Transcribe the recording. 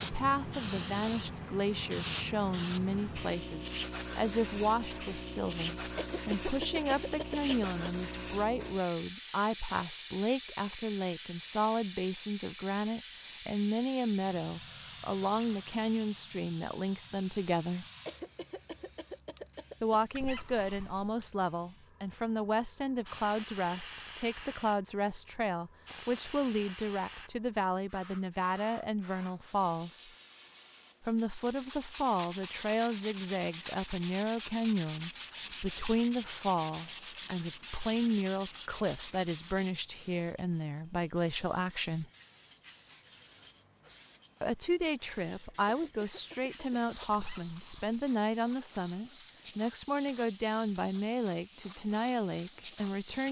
The path of the vanished glacier shone in many places as if washed with silver, and pushing up the cañon on this bright road I passed lake after lake and solid basins of granite and many a meadow along the cañon stream that links them together. The walking is good and almost level, and from the west end of Cloud's Rest take the Cloud's Rest Trail, which will lead direct to the valley by the Nevada and Vernal Falls. From the foot of the fall the trail zigzags up a narrow cañon between the fall and a plain mural cliff that is burnished here and there by glacial action. A 2-day trip, I would go straight to Mount Hoffman, spend the night on the summit, next morning go down by May Lake to Tenaya Lake, and return